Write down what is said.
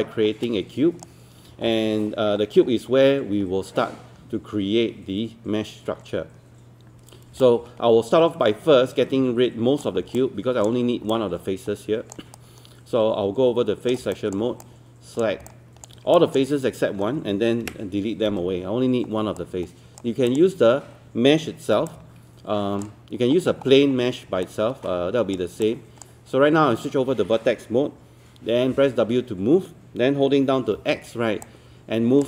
creating a cube, and the cube is where we will start to create the mesh structure. So I will start off by first getting rid most of the cube because I only need one of the faces here. So I'll go over the face selection mode, select all the faces except one, and then delete them away. I only need one of the face. You can use the mesh itself. You can use a plain mesh by itself. That'll be the same. So right now I switch over to vertex mode, then press W to move, then holding down to X, right, and move